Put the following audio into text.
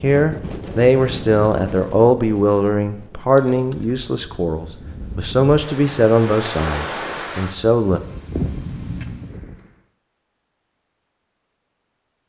Here they were still at their old bewildering, pardoning, useless quarrels, with so much to be said on both sides, and so little.